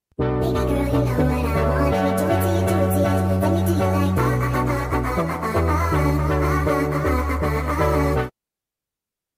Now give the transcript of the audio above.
(no speech)